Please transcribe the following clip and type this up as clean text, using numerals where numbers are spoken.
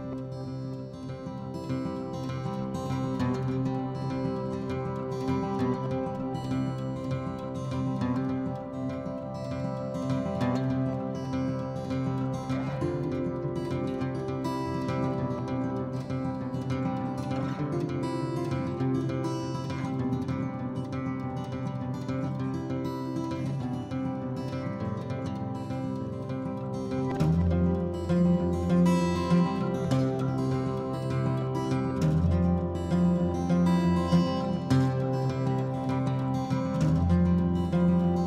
(no speech)